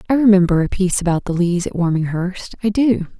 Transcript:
I remember a piece about the Lees at Warminghurst. I do.